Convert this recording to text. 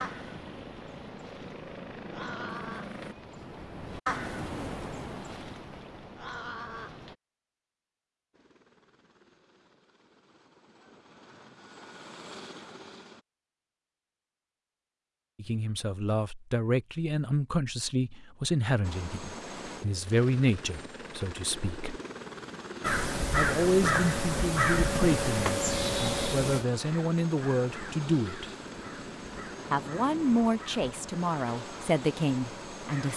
Making himself laugh directly and unconsciously was inherent in him, in his very nature, so to speak. I've always been thinking he would pray for me, and whether there's anyone in the world to do it. Have one more chase tomorrow, said the king, and